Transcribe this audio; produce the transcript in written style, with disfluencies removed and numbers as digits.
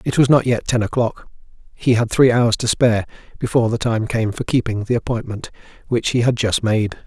It was not yet 10 o'clock. He had 3 hours to spare before the time came for keeping the appointment, which he had just made.